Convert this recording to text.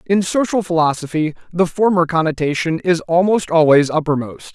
In social philosophy, the former connotation is almost always uppermost.